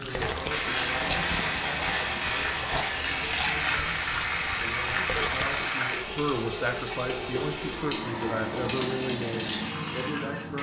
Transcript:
Her was sacrificed, the only two turkeys that I've ever really made. Every night for